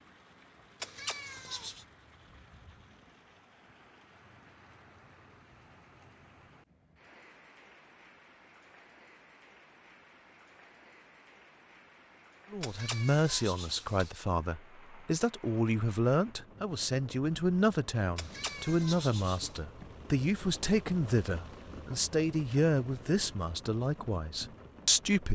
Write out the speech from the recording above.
"Lord, have mercy on us!" cried the father. "Is that all you have learnt? I will send you into another town, to another master." The youth was taken thither, and stayed a year with this master likewise. "Stupid!"